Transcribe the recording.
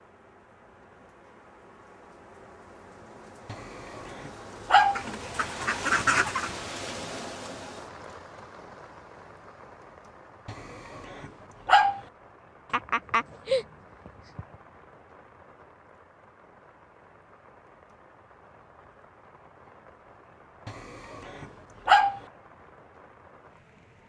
(no speech)